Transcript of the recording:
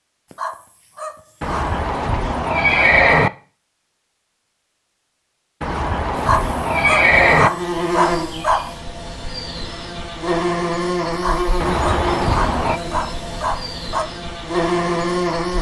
(no speech)